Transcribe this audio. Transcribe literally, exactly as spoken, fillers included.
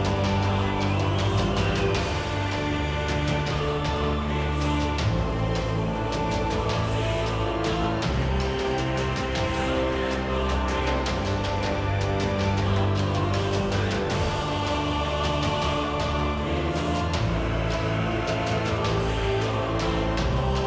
(no speech)